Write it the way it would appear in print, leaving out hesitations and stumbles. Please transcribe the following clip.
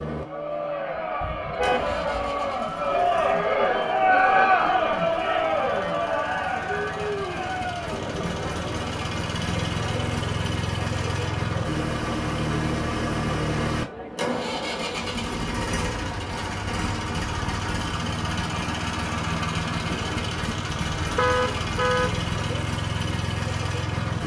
(no speech)